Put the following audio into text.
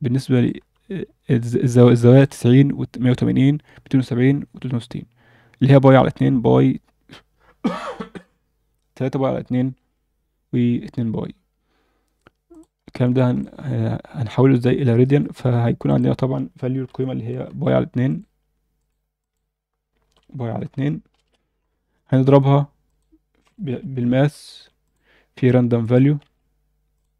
بالنسبة الزوايا 90 و 180 270 و 360 اللي هي باي على 2 باي 3 باي على 2 و 2 باي. الكلام ده هنحوله ازاي الى راديان؟ فهيكون عندنا طبعا فاليو القيمة اللي هي باي على 2 باي على 2 هنضربها بالماس في راندوم فاليو